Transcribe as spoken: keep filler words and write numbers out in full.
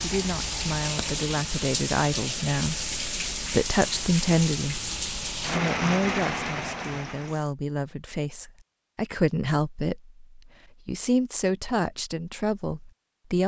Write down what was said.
He did not smile at the dilapidated idols now, but touched them tenderly, and let no dust obscure their well-beloved face. "I couldn't help it. You seemed so touched and troubled." The